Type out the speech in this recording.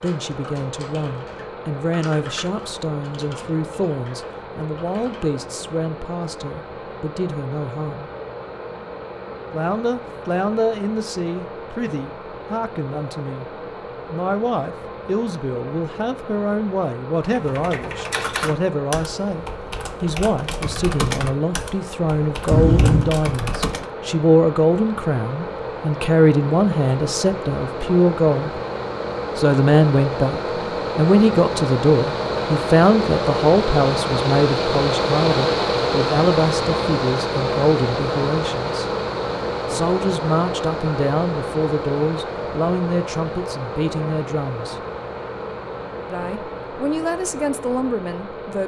Then she began to run, and ran over sharp stones and through thorns, and the wild beasts ran past her, but did her no harm. Flounder, flounder in the sea, prithee, hearken unto me. My wife, Ilsebil, will have her own way, whatever I wish, whatever I say. His wife was sitting on a lofty throne of gold and diamonds. She wore a golden crown, and carried in one hand a sceptre of pure gold. So the man went back, and when he got to the door, he found that the whole palace was made of polished marble, with alabaster figures and golden decorations. Soldiers marched up and down before the doors, blowing their trumpets and beating their drums. When you led us against the lumbermen, the